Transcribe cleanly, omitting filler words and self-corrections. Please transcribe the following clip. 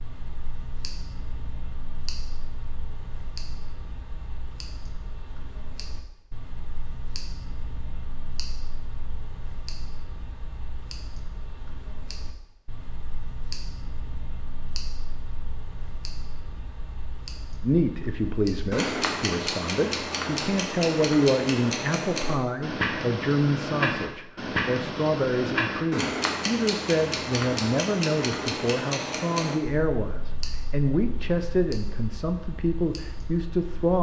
Neat, if you please, miss, he responded. You can't tell whether you are eating apple pie or German sausage or strawberries and cream. Peter said they had never noticed before how strong the air was, and weak-chested and consumptive people used to throng